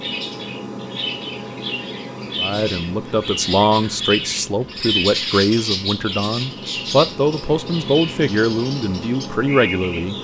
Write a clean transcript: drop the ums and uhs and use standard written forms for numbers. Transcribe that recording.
And looked up its long, straight slope through the wet grays of winter dawn. But though the postman's bowed figure loomed in view pretty regularly,